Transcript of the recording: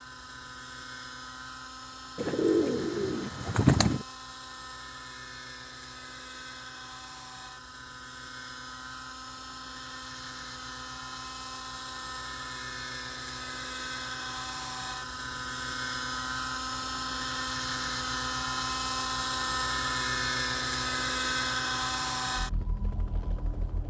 (no speech)